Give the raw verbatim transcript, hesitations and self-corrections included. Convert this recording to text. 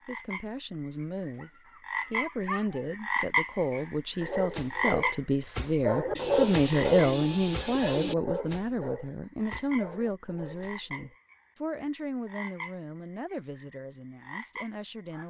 His compassion was moved. He apprehended that the cold, which he felt himself to be severe, had made her ill, and he inquired what was the matter with her, in a tone of real commiseration. Before entering within the room, another visitor is announced and ushered in